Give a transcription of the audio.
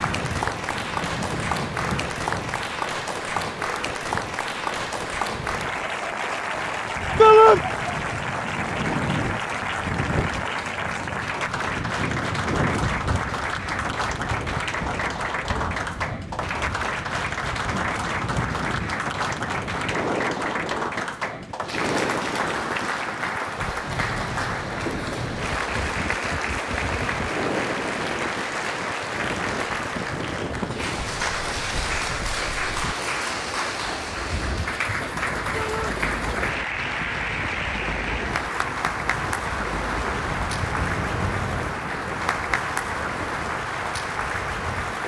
(no speech)